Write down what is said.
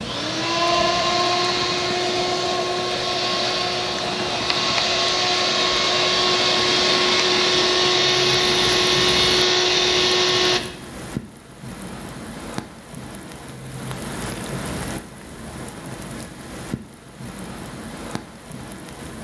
(no speech)